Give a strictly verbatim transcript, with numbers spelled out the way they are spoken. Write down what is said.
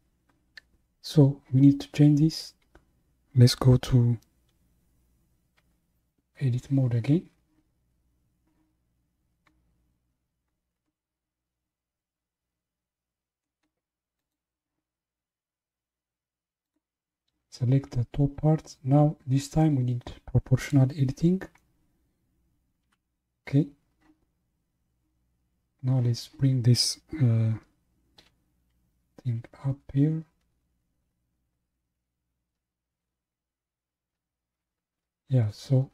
So we need to change this. Let's go to edit mode again. Select the top part. Now this time we need proportional editing. Okay. Now let's bring this uh, thing up here. Yeah, so